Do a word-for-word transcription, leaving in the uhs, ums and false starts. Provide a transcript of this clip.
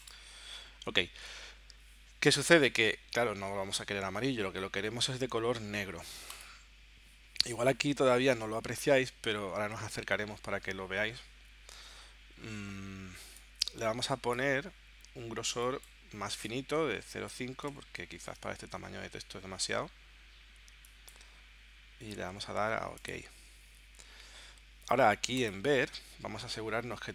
Ok, ¿qué sucede? Que, claro, no vamos a querer amarillo, lo que lo queremos es de color negro. Igual aquí todavía no lo apreciáis, pero ahora nos acercaremos para que lo veáis. Mm, le vamos a poner un grosor más finito de cero coma cinco, porque quizás para este tamaño de texto es demasiado. Y le vamos a dar a OK. Ahora aquí en ver, vamos a asegurarnos que